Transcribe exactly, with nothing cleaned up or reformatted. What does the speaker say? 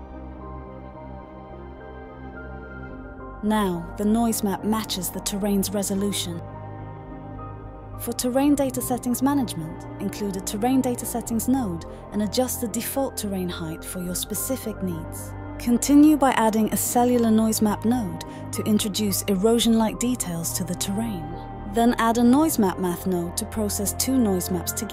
Now, the noise map matches the terrain's resolution. For Terrain Data Settings Management, include a Terrain Data Settings node and adjust the default terrain height for your specific needs. Continue by adding a Cellular Noise Map node to introduce erosion-like details to the terrain. Then add a Noise Map Math node to process two noise maps together.